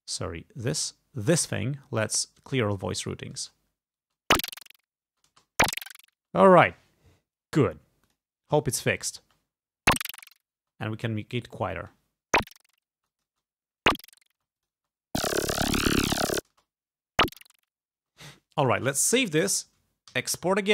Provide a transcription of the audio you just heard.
sorry, this thing lets clear all voice routings. All right, good. Hope it's fixed. And we can make it quieter. All right, let's save this, export again.